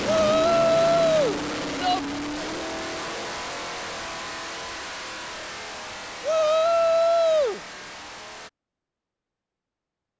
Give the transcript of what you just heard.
(no speech)